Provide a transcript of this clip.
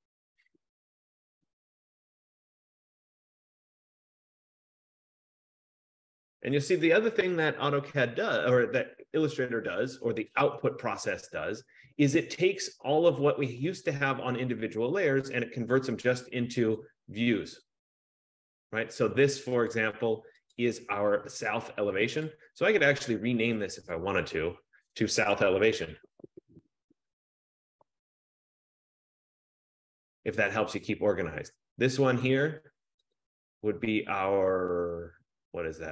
And you'll see the other thing that AutoCAD does, or that Illustrator does, or the output process does, is it takes all of what we used to have on individual layers and it converts them just into views, right? So this, for example, is our south elevation. So I could actually rename this if I wanted to south elevation. If that helps you keep organized. This one here would be our, what is that?